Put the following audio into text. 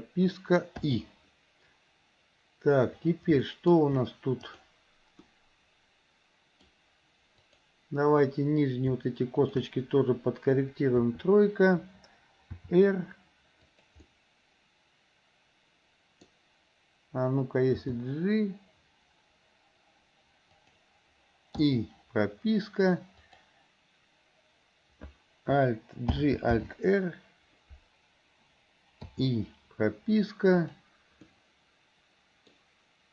Записка И. Так, теперь что у нас тут? Давайте нижние вот эти косточки тоже подкорректируем. 3, R. А ну-ка, если G. И прописка. Alt G, Alt R. И прописка.